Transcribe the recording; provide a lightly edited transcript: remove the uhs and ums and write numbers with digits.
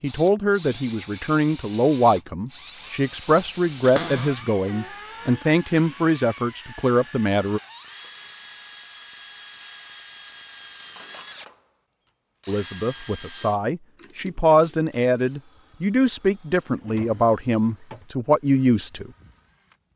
He told her that he was returning to Low Wycombe. She expressed regret at his going and thanked him for his efforts to clear up the matter of Elizabeth with a sigh. She paused and added, "You do speak differently about him to what you used to."